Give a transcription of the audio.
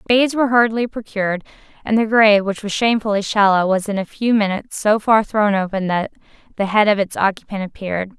Spades were hurriedly procured, and the grave, which was shamefully shallow, was in a few minutes so far thrown open that the head of its occupant appeared.